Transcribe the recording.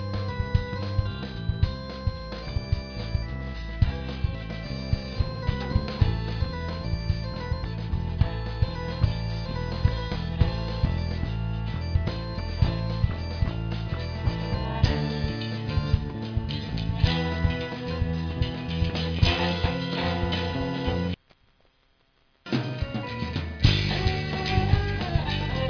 (no speech)